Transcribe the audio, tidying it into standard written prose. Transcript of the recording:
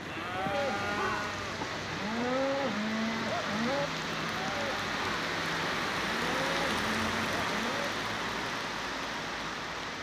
(no speech)